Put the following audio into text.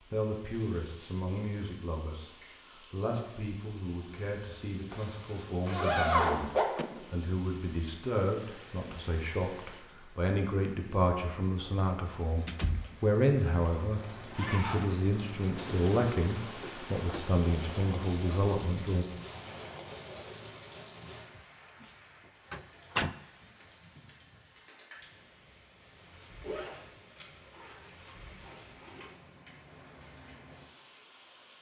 They are the purists among music lovers, the last people who would care to see the classical forms abandoned, and who would be disturbed, not to say shocked, by any great departure from the sonata form, wherein, however, he considers the instrument still lacking, notwithstanding its wonderful development during